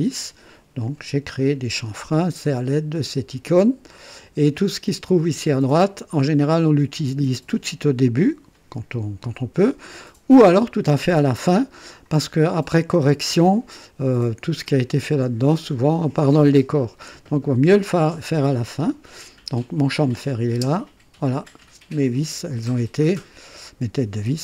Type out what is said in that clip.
Donc j'ai créé des chanfreins, c'est à l'aide de cette icône. Et tout ce qui se trouve ici à droite, en général on l'utilise tout de suite au début, quand on peut, ou alors tout à fait à la fin, parce qu'après correction, tout ce qui a été fait là-dedans, souvent on part dans le décor. Donc il vaut mieux le faire à la fin. Donc mon champ de fer il est là, voilà, mes vis elles ont été, mes têtes de vis